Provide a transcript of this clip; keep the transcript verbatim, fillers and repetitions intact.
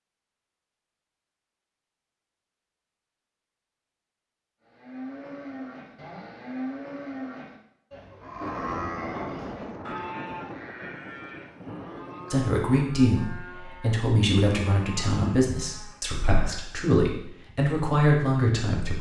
Sent her a great deal, and told me she would have to run into town on business, its request, truly, and required longer time to